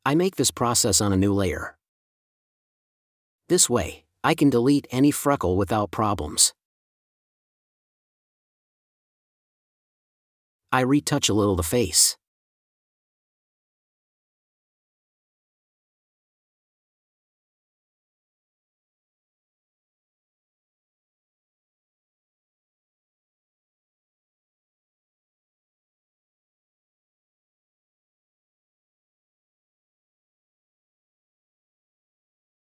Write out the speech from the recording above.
I make this process on a new layer. This way, I can delete any freckle without problems. I retouch a little the face.